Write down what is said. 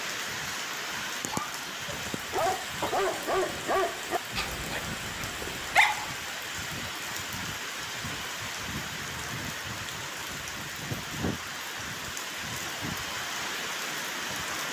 (no speech)